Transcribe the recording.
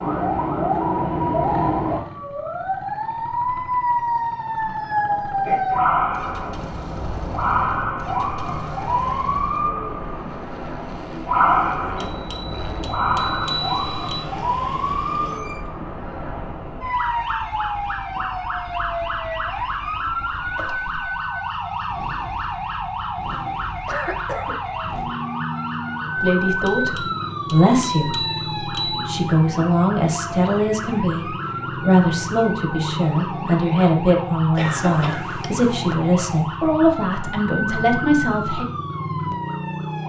Lady thought, "Bless you! She goes along as steadily as can be, rather slow to be sure, and her head a bit on one side, as if she were listening." For all of that, I'm going to let myself